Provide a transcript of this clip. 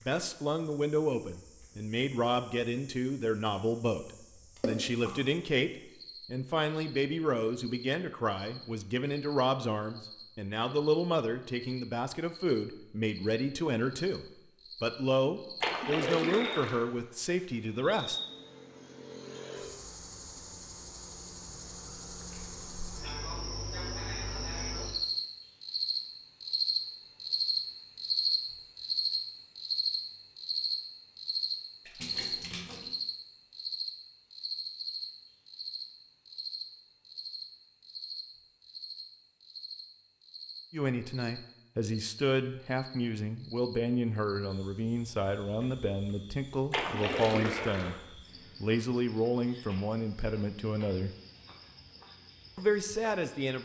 Bess flung the window open and made Rob get into their novel boat. Then she lifted in Kate, and finally baby Rose, who began to cry, was given into Rob's arms, and now the little mother, taking the basket of food, made ready to enter too. But lo, there was no room for her with safety to the rest. You any tonight? As he stood, half musing, Will Banion heard on the ravine side around the bend the tinkle of a falling stone, lazily rolling from one impediment to another. Very sad as the anniversary